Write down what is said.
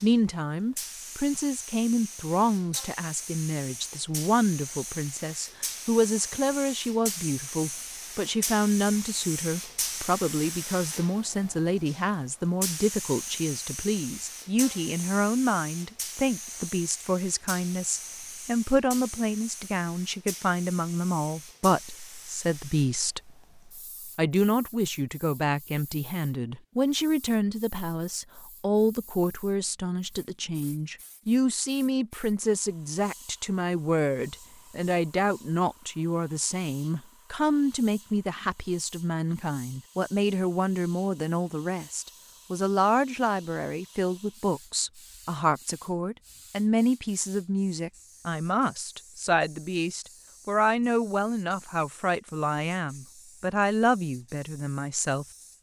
Meantime, princes came in throngs to ask in marriage this wonderful princess, who was as clever as she was beautiful, but she found none to suit her, probably because the more sense a lady has, the more difficult she is to please. Beauty, in her own mind, thanked the Beast for his kindness, and put on the plainest gown she could find among them all. "But," said the Beast, "I do not wish you to go back empty-handed." When she returned to the palace, all the court were astonished at the change. "You see me, princess, exact to my word, and I doubt not you are the same, come to make me the happiest of mankind." What made her wonder more than all the rest was a large library filled with books, a harpsichord, and many pieces of music. "I must," sighed the Beast, "for I know well enough how frightful I am, but I love you better than myself,